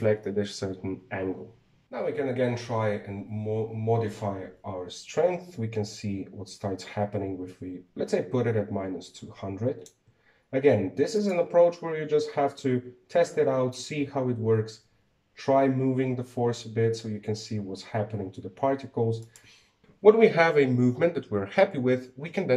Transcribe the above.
reflect at a certain angle. Now we can again try and modify our strength. We can see what starts happening if we, let's say, put it at -200. Again, this is an approach where you just have to test it out, see how it works, try moving the force a bit so you can see what's happening to the particles. When we have a movement that we're happy with, we can then